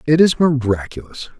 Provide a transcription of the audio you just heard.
It is miraculous.